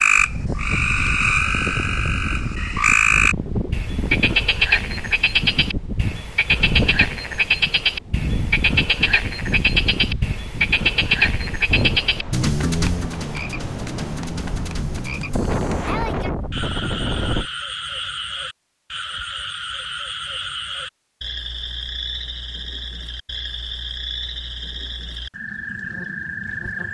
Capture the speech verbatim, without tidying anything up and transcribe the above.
(no speech)